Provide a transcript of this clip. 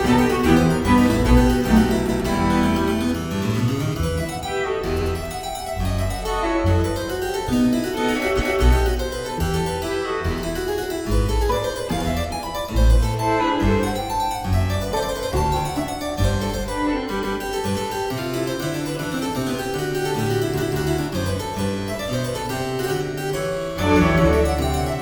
(no speech)